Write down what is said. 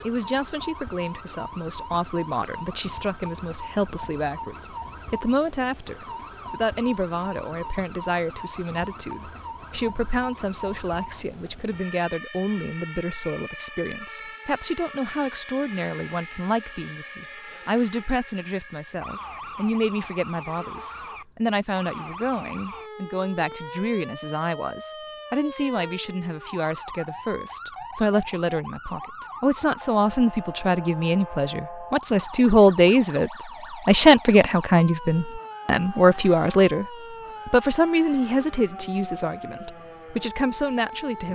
It was just when she proclaimed herself most awfully modern that she struck him as most helplessly backwards. Yet the moment after, without any bravado or apparent desire to assume an attitude, she would propound some social axiom which could have been gathered only in the bitter soil of experience. Perhaps you don't know how extraordinarily one can like being with you. I was depressed and adrift myself, and you made me forget my bother. And then I found out you were going, and going back to dreariness as I was. I didn't see why we shouldn't have a few hours together first, so I left your letter in my pocket. Oh, it's not so often that people try to give me any pleasure, much less 2 whole days of it. I shan't forget how kind you've been. Then, or a few hours later. But for some reason he hesitated to use this argument, which had come so naturally to him